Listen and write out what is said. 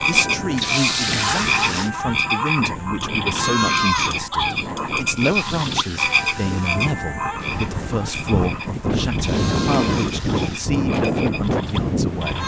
This tree grew exactly in front of the window in which we were so much interested, its lower branches being level with the first floor of the chateau, above which could be seen a few hundred yards away.